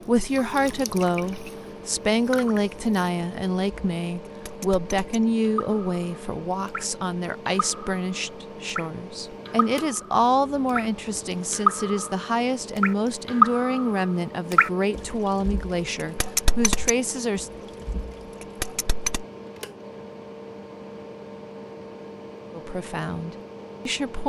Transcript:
With your heart aglow, spangling Lake Tenaya and Lake May will beckon you away for walks on their ice-burnished shores. And it is all the more interesting since it is the highest and most enduring remnant of the Great Tuolumne Glacier, whose traces are profound. Glacier Point